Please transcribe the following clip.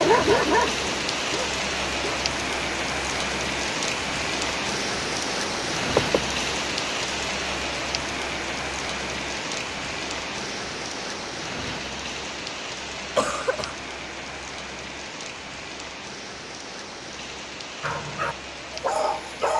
(no speech)